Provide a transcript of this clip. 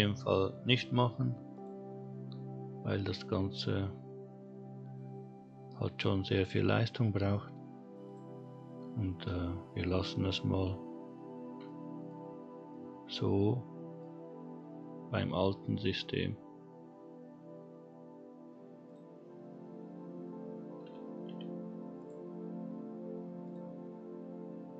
In dem Fall nicht machen, weil das Ganze halt schon sehr viel Leistung braucht, und wir lassen es mal so beim alten System.